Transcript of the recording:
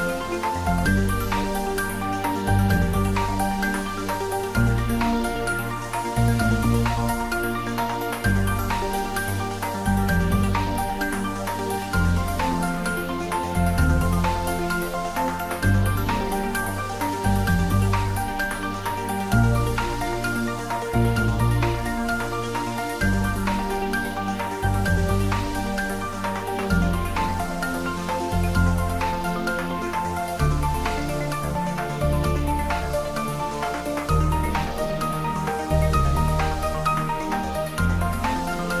(no speech)